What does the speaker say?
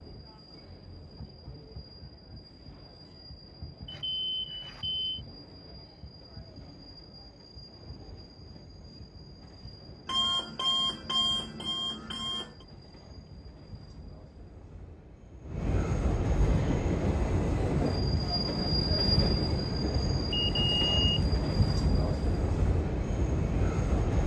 (no speech)